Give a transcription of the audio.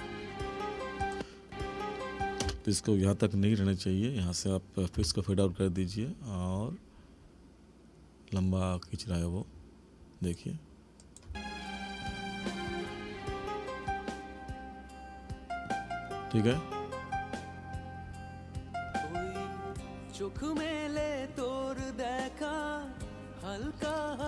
तो इसको यहाँ तक नहीं रहना चाहिए, यहाँ से आप फिर इसको फेड आउट कर दीजिए और लंबा खींच रहा है वो, देखिए। ठीक है, চোখ মেলে তোর দেখা হালকা